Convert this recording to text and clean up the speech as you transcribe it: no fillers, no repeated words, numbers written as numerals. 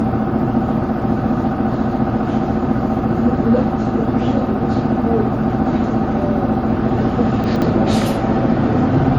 (no speech)